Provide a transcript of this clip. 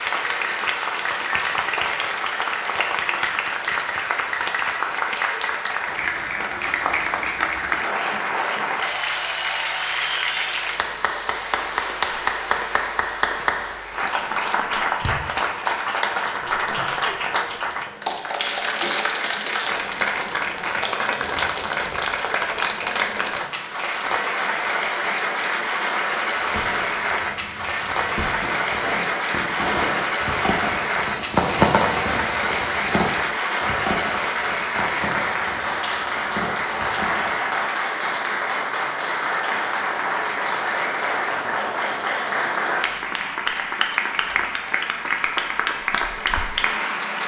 (no speech)